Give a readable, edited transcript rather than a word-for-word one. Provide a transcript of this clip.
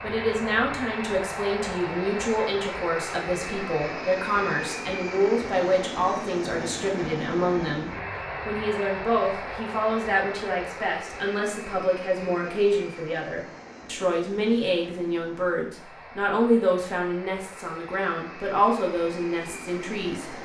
But it is now time to explain to you the mutual intercourse of this people, their commerce, and the rules by which all things are distributed among them. When he has learned both, he follows that which he likes best, unless the public has more occasion for the other. Destroys many eggs and young birds, not only those found in nests on the ground, but also those in nests in trees,